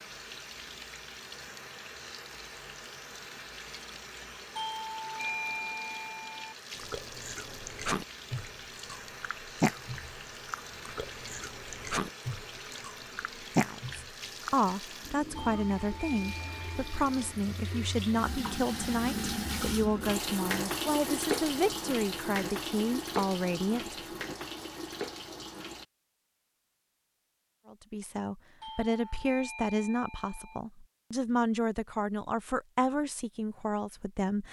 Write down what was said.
Ah, that's quite another thing. But promise me, if you should not be killed tonight, that you will go tomorrow. Why, this is a victory, cried the king, all radiant. To be so, but it appears that is not possible. The Monsieur the Cardinal are forever seeking quarrels with them,